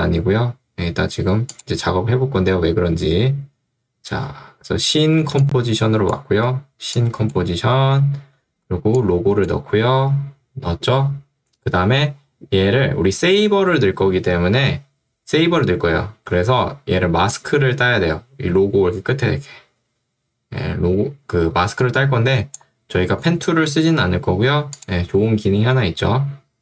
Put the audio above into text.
아니고요. 일단 지금 이제 작업해 볼 건데요. 왜 그런지. 자, 그래서 신 컴포지션으로 왔고요. 신 컴포지션, 그리고 로고를 넣고요. 넣었죠? 그 다음에 얘를 우리 세이버를 넣을 거기 때문에 세이버를 넣을 거예요. 그래서 얘를 마스크를 따야 돼요. 이 로고 이렇게 끝에 이렇게. 예, 로고, 그 마스크를 딸 건데 저희가 펜 툴을 쓰지는 않을 거고요. 예, 좋은 기능이 하나 있죠.